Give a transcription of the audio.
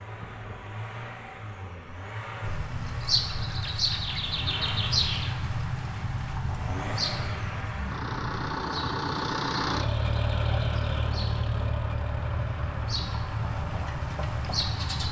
(no speech)